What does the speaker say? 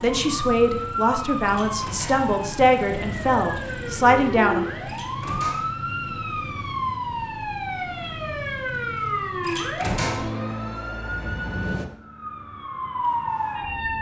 Then she swayed, lost her balance, stumbled, staggered, and fell, sliding down.